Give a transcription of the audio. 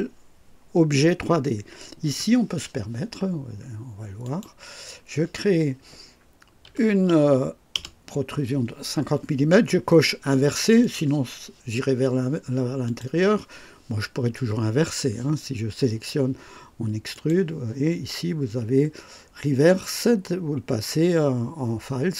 objet 3D. Ici, on peut se permettre, on va le voir, je crée une protrusion de 50 mm, je coche inversé, sinon j'irai vers l'intérieur. Moi, je pourrais toujours inverser, hein, si je sélectionne, on extrude, et ici vous avez reverse, vous le passez en false,